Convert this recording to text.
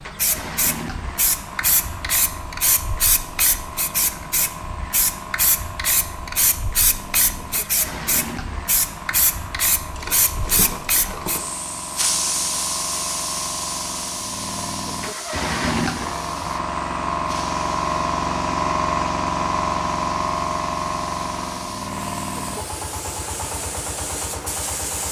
(no speech)